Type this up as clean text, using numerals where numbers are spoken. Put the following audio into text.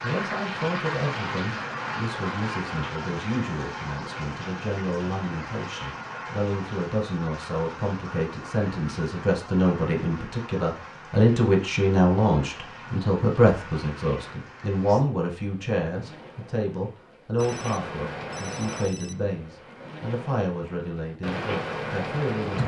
As I thought of everything, this was Mrs. Nicklebill's usual commencement of a general lamentation, running through a dozen or so of complicated sentences addressed to nobody in particular, and into which she now launched, until her breath was exhausted. In one were a few chairs, a table, an old hearthrug, and some faded baize, and a fire was ready laid in the grate. There clearly was